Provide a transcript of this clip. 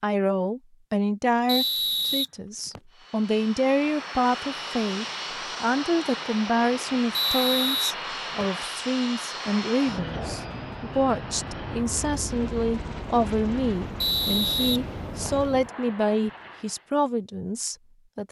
I wrote an entire treatise on the interior path of faith under the comparison of torrents or of streams and rivers watched incessantly over me, and he so led me by his providence that